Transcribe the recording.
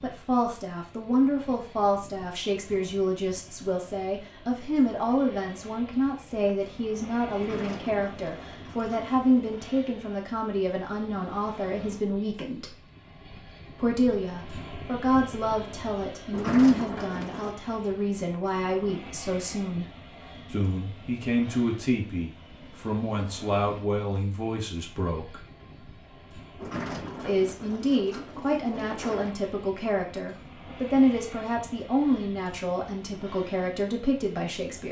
But Falstaff, the wonderful Falstaff, Shakespeare's eulogists will say, of him at all events one cannot say that he is not a living character, or that having been taken from the comedy of an unknown author, it has been weakened. Cordelia, for God's love tell it, and when you have done, I'll tell the reason why I weep so soon. Soon he came to a tepee, from whence loud wailing voices broke. Is, indeed, quite a natural and typical character, but then it is perhaps the only natural and typical character depicted by Shakespeare.